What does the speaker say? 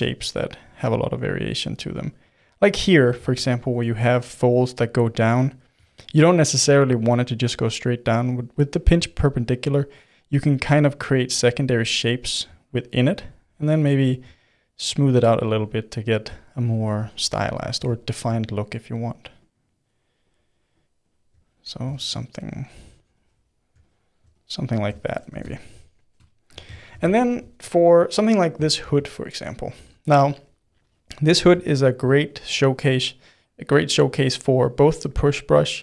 shapes that have a lot of variation to them. Like here, for example, where you have folds that go down, you don't necessarily want it to just go straight down. With the pinch perpendicular, you can kind of create secondary shapes within it, and then maybe smooth it out a little bit to get a more stylized or defined look if you want. So something like that maybe. And then for something like this hood, for example. Now, this hood is a great showcase for both the push brush